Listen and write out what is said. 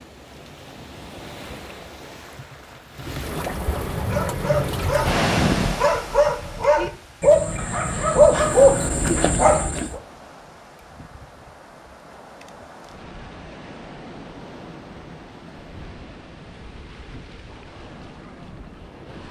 (no speech)